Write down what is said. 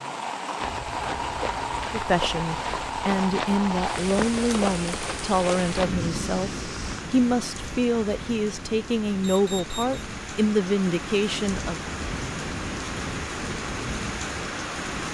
profession, and in that lonely moment, tolerant of himself, he must feel that he is taking a noble part in the vindication of